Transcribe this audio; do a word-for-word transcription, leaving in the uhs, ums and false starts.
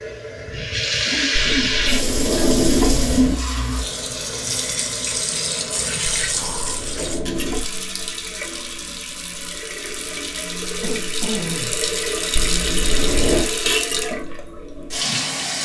(no speech)